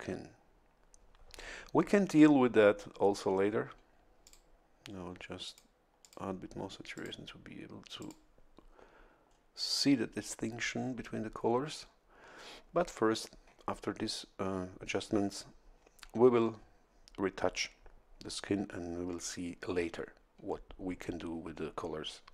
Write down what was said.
token. We can deal with that also later. I'll just add a bit more saturation to be able to see the distinction between the colors. But first, after these adjustments, we will retouch the skin and we will see later what we can do with the colors